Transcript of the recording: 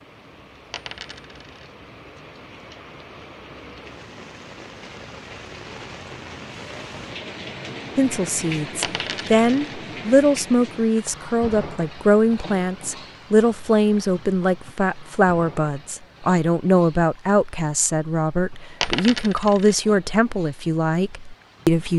Tinsel seeds. Then, little smoke wreaths curled up like growing plants, little flames opened like flower buds. I don't know about outcasts, said Robert, but you can call this your temple if you like. If you